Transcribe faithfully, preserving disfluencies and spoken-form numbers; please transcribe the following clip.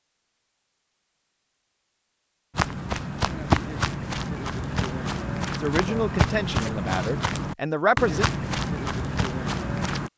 Original contention in the matter, and the represent